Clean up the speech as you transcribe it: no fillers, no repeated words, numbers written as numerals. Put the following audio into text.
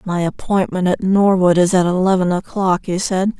"My appointment at Norwood is at 11 o'clock, you said?"